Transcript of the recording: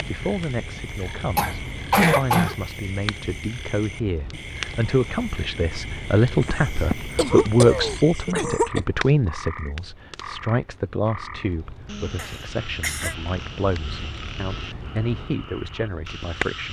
Before the next signal comes, filings must be made to decohere, and to accomplish this, a little tapper that works automatically between the signals strikes the glass tube with a succession of light blows out any heat that was generated by friction.